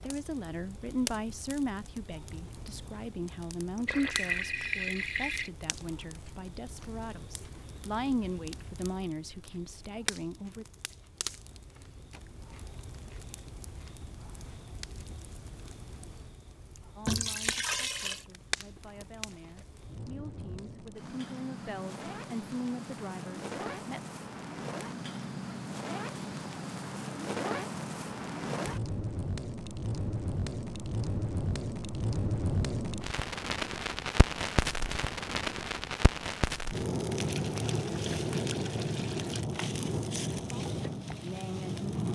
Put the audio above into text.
There is a letter written by Sir Matthew Begbie describing how the mountain trails were infested that winter by desperados, lying in wait for the miners who came staggering over. Long lines of horses led by a bellmare, mule teams with a tinkling of bells and singing of the drivers met.